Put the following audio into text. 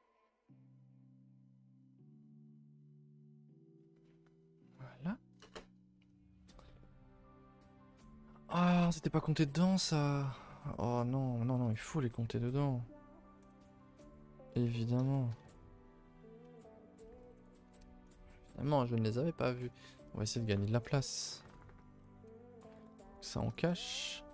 Voilà. Ah, c'était pas compté dedans ça. Oh non, non, non, il faut les compter dedans. Évidemment. Évidemment, je ne les avais pas vus. On va essayer de gagner de la place. Ça on cache.